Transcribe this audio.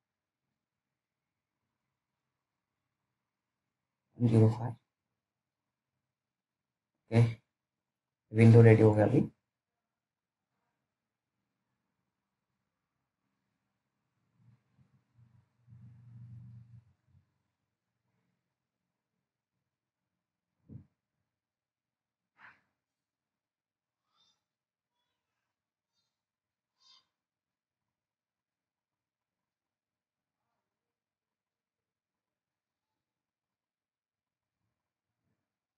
105। Okay, window ready हो गया अभी।